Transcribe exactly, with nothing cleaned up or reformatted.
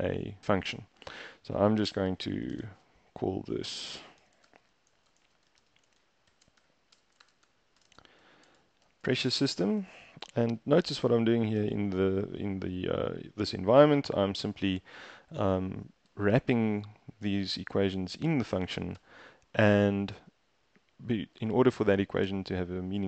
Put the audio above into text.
a function. So I'm just going to call this pressure system, and notice what I'm doing here in the in the uh, this environment. I'm simply um, wrapping these equations in the function, and be, in order for that equation to have a meaning